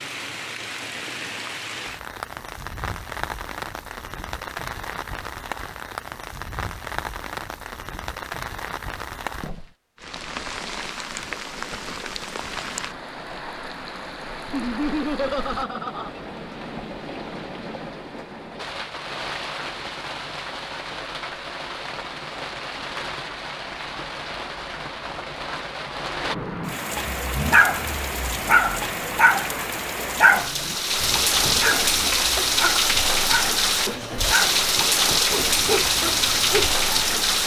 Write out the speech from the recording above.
(no speech)